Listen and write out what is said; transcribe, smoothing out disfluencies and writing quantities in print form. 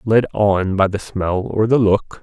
led on by the smell or the look,